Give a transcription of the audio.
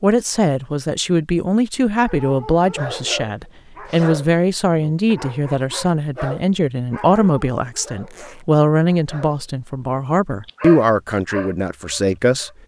What it said was that she would be only too happy to oblige Mrs. Shedd, and was very sorry indeed to hear that her son had been injured in an automobile accident while running into Boston from Bar Harbor. We knew our country would not forsake us,